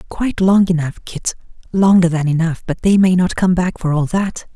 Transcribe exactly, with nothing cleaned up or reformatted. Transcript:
Quite long enough, kids. Longer than enough, but they may not come back for all that.